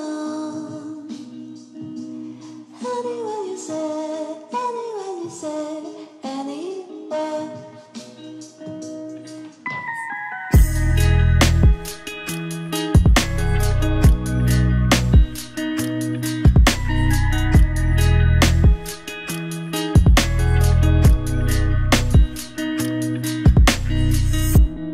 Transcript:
when you say, when you say, anywhere.